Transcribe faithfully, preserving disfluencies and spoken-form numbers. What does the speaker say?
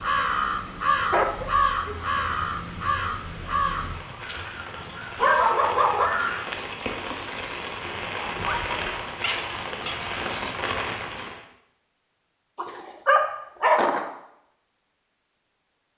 (no speech)